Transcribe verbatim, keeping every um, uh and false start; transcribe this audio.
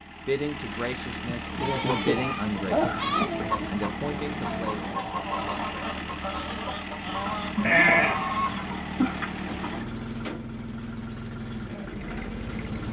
bidding to graciousness or bidding ungraciousness, and appointing to slavery.